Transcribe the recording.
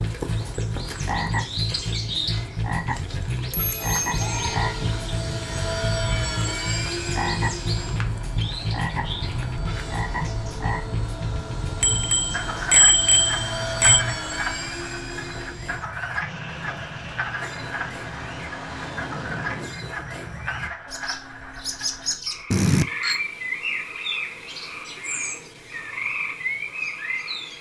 (no speech)